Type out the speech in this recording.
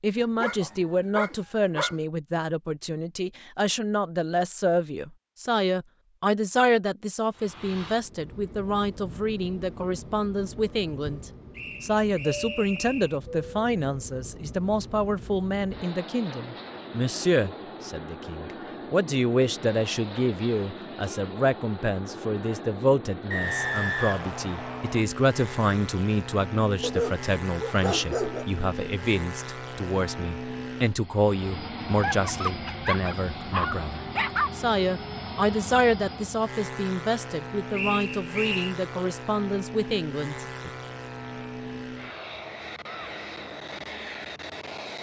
If your majesty were not to furnish me with that opportunity, I should not the less serve you. Sire, I desire that this office be invested with the right of reading the correspondence with England. Sire, the superintendent of the finances is the most powerful man in the kingdom. Monsieur, said the king, what do you wish that I should give you as a recompense for this devotedness and probity? It is gratifying to me to acknowledge the fraternal friendship you have evinced towards me, and to call you, more justly than ever, my brother. Sire, I desire that this office be invested with the right of reading the correspondence with England.